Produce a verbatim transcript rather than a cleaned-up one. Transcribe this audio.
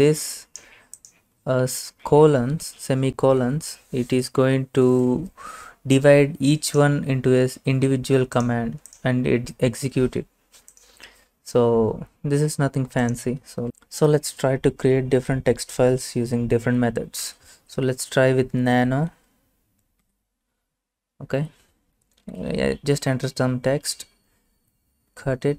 this uh, colons, semicolons, it is going to divide each one into a individual command and it execute it. So this is nothing fancy. So so let's try to create different text files using different methods. So let's try with nano. Okay, yeah, just enter some text, cut it,